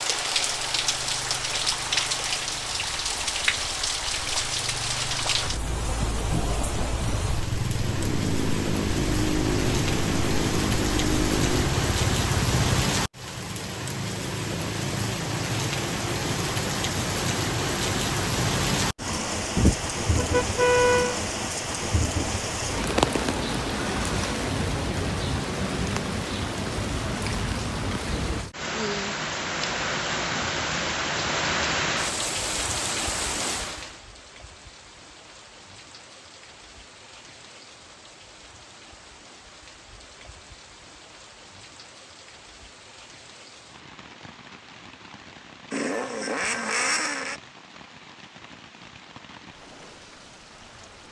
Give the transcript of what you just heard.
(no speech)